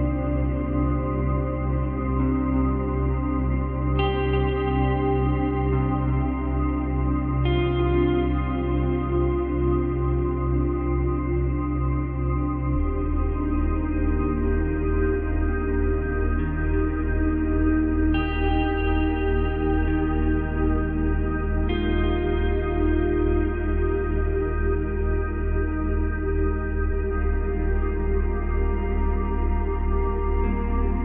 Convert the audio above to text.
(no speech)